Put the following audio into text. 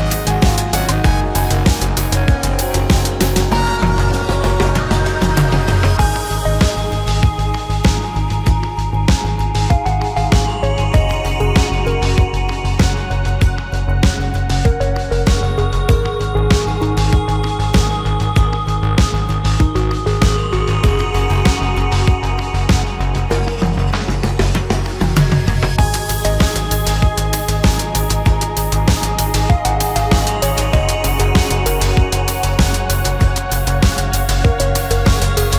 (no speech)